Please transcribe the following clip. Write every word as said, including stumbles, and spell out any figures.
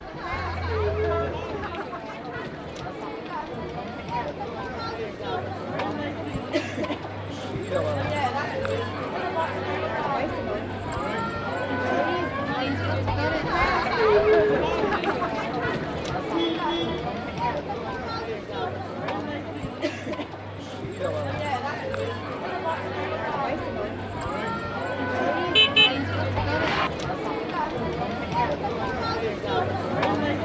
(no speech)